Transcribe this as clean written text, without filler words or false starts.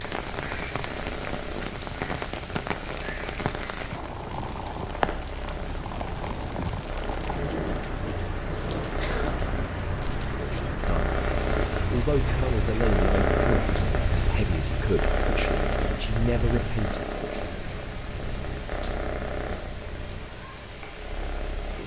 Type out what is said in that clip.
Although Colonel Delaney made the penalties as heavy as he could, she never repented.